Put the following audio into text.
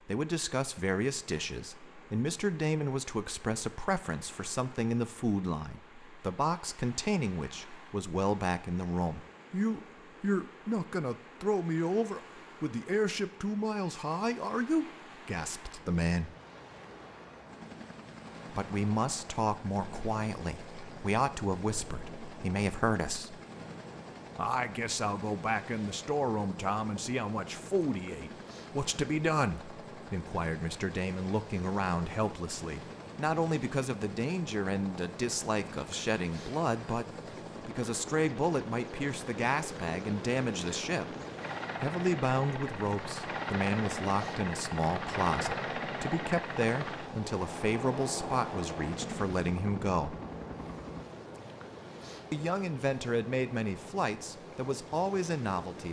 They would discuss various dishes, and Mr. Damon was to express a preference for something in the food line, the box containing which was well back in the room. You're not gonna throw me over with the airship 2 miles high, are you? Gasped the man. But we must talk more quietly. We ought to have whispered. He may have heard us. I guess I'll go back in the storeroom, Tom, and see how much food he ate. What's to be done? Inquired Mr. Damon, looking around helplessly, not only because of the danger and a dislike of shedding blood, but because a stray bullet might pierce the gas bag and damage the ship. Heavily bound with ropes, the man was locked in a small closet, to be kept there until a favorable spot was reached for letting him go. The young inventor had made many flights that was always a novelty